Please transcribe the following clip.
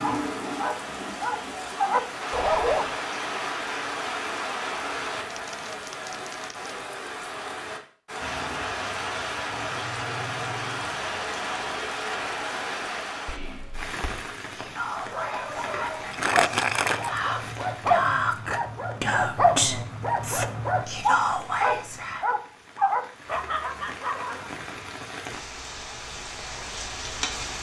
(no speech)